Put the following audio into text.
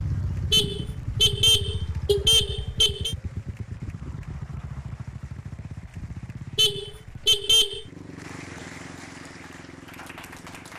(no speech)